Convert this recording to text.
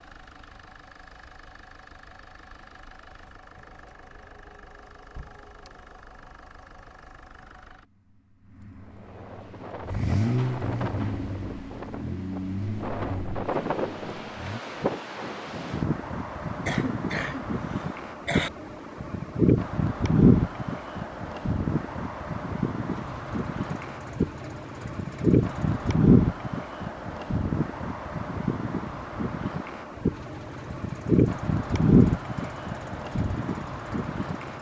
(no speech)